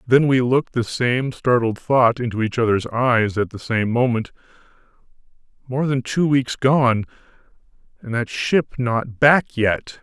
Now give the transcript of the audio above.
Then we looked the same startled thought into each other's eyes at the same moment. More than 2 weeks gone, and that ship not back yet.